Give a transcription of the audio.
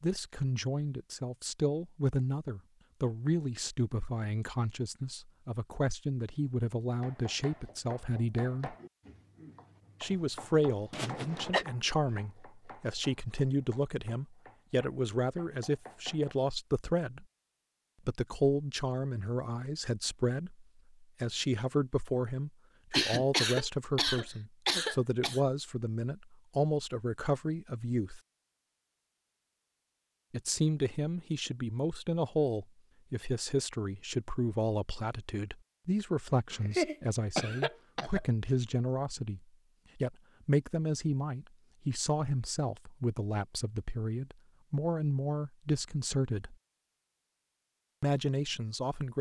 This conjoined itself still with another, the really stupefying consciousness of a question that he would have allowed to shape itself had he dared. She was frail and ancient and charming, as she continued to look at him, yet it was rather as if she had lost the thread. But the cold charm in her eyes had spread, as she hovered before him, to all the rest of her person, so that it was, for the minute, almost a recovery of youth. It seemed to him he should be most in a hole if his history should prove all a platitude. These reflections, as I say, quickened his generosity. Yet, make them as he might, he saw himself, with the lapse of the period, more and more disconcerted. Imaginations often